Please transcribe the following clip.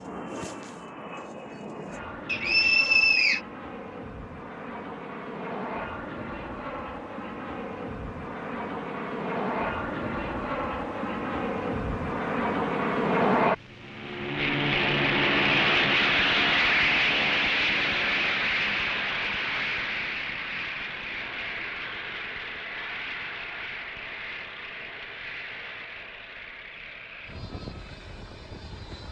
(no speech)